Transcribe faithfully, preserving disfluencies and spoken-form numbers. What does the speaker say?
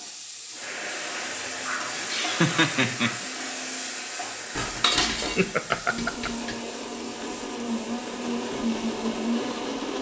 (no speech)